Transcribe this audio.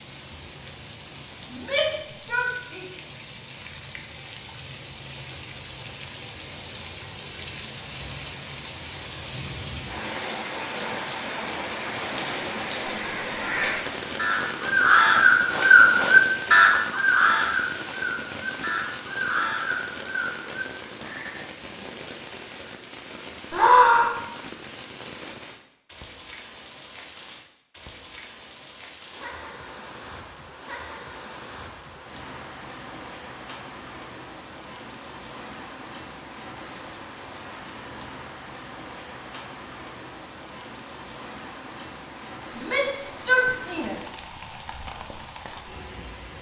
Mr. Pete. Mr. Peanut.